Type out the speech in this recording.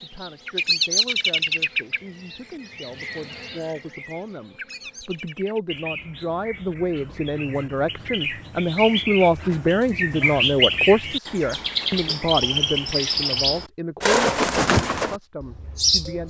The panic-stricken sailors ran to their stations and took in sail before the squall was upon them. But the gale did not drive the waves in any one direction, and the helmsman lost his bearings and did not know what course to steer. When the body had been placed in the vault, in accordance with custom, she began